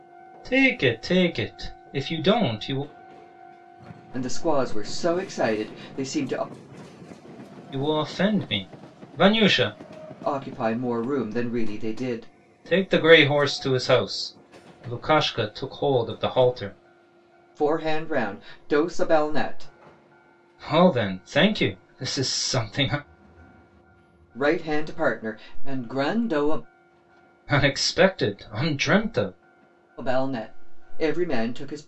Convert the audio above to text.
Take it, take it. If you don't, you... And the squaws were so excited, they seemed to... You will offend me. Vanyusha! Occupy more room than really they did. Take the grey horse to his house. Lukashka took hold of the halter. 4-hand round, dose a bayonet. Well then, thank you. This is something... Right hand to partner, and grando... Unexpected, undreamt of. A bayonet. Every man took his...